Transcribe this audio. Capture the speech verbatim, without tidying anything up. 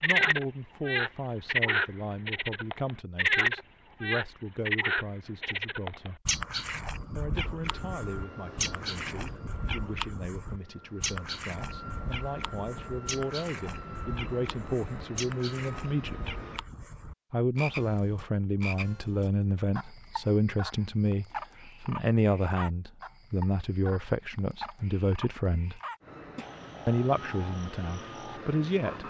not more than four or five sail of the line will probably come to Naples. The rest will go with the prizes to Gibraltar. Where I differ entirely with my Commander-in-Chief in wishing they were permitted to return to France, and likewise with Lord Elgin in the great importance of removing them from Egypt. I would not allow your friendly mind to learn an event so interesting to me from any other hand than that of your affectionate and devoted friend. Many luxuries in the town, but as yet